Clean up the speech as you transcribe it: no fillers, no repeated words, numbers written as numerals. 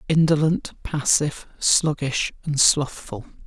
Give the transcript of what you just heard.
indolent, passive, sluggish and slothful.